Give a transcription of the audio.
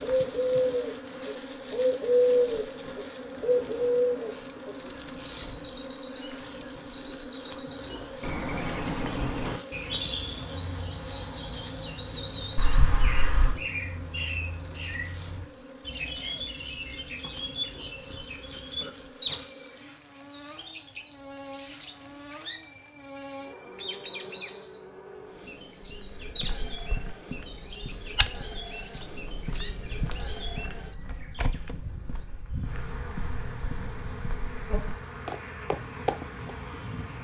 (no speech)